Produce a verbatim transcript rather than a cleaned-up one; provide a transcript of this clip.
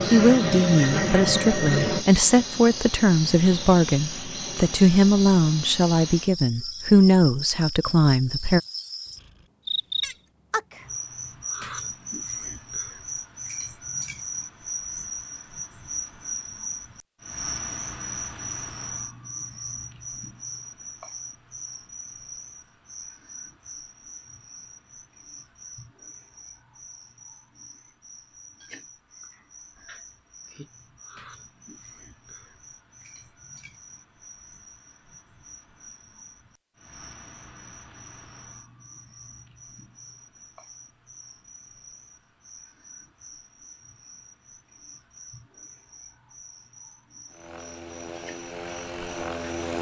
He rode gaily but a stripling, and set forth the terms of his bargain, that to him alone shall I be given, who knows how to climb the per-